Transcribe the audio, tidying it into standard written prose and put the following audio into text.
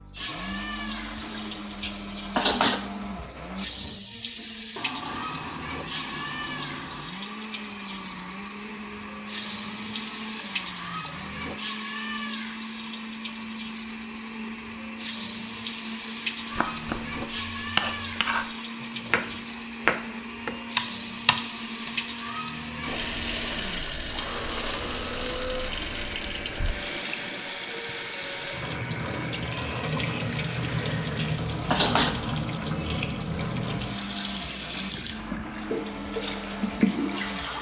(no speech)